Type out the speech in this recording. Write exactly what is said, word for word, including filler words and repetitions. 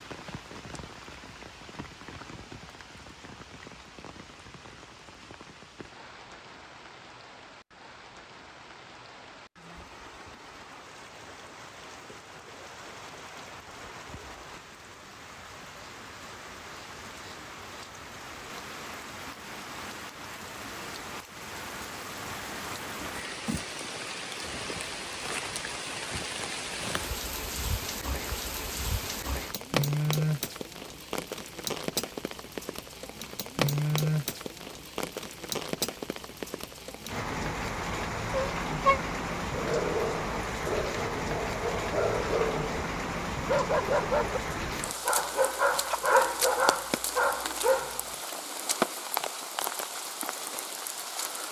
(no speech)